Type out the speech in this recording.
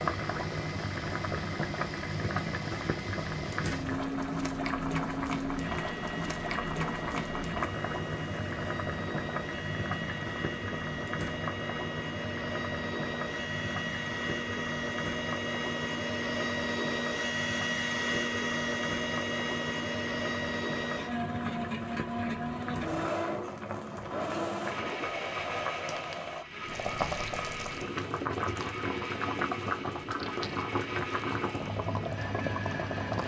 (no speech)